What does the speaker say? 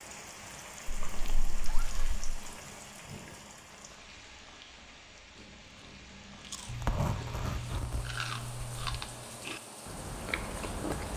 (no speech)